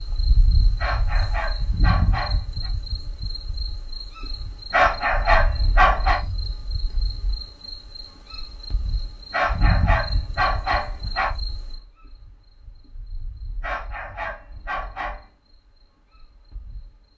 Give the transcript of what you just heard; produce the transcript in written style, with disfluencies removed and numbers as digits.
(no speech)